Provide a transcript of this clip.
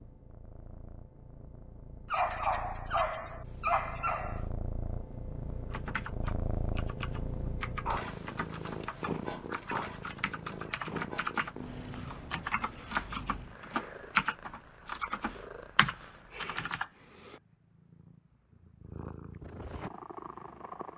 (no speech)